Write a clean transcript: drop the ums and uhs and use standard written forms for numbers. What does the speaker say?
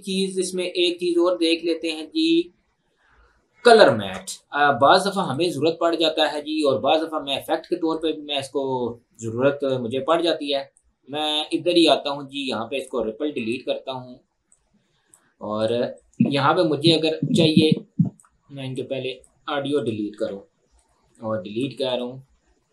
चीज इसमें एक चीज और देख लेते हैं जी, कलर मैट। बाज़ दफ़ा हमें ज़रूरत पड़ जाता है जी, और बाज़ दफ़ा मैं इफेक्ट के तौर पे मैं इसको ज़रूरत मुझे पड़ जाती है। मैं इधर ही आता हूँ जी, यहाँ पे इसको रिपल डिलीट करता हूँ, और यहाँ पे मुझे अगर चाहिए मैं इनके पहले ऑडियो डिलीट करूँ, और डिलीट कर रहा हूँ।